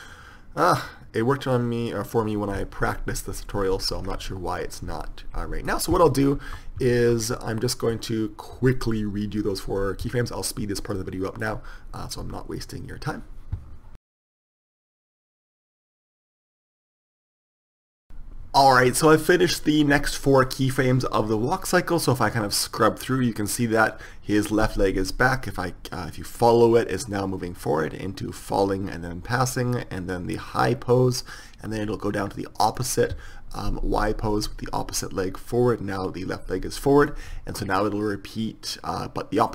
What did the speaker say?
It worked on me for me when I practiced this tutorial, so I'm not sure why it's not right now. So what I'll do is I'm just going to quickly redo those 4 keyframes. I'll speed this part of the video up now, so I'm not wasting your time. Alright, so I finished the next 4 keyframes of the walk cycle. So if I kind of scrub through, you can see that his left leg is back. If you follow it, it's now moving forward into falling and then passing, and then the high pose, and then it'll go down to the opposite Y pose with the opposite leg forward. Now the left leg is forward, and so now it'll repeat, but the opposite